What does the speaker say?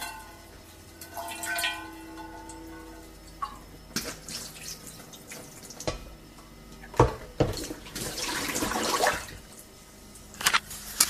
(no speech)